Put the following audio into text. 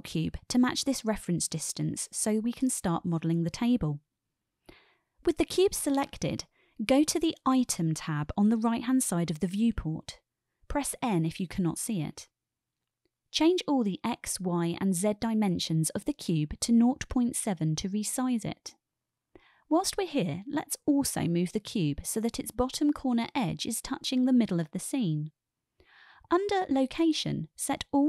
cube to match this reference distance so we can start modelling the table. With the cube selected, go to the Item tab on the right-hand side of the viewport. Press N if you cannot see it. Change all the X, Y and Z dimensions of the cube to 0.7 to resize it. Whilst we're here, let's also move the cube so that its bottom corner edge is touching the middle of the scene. Under Location, set all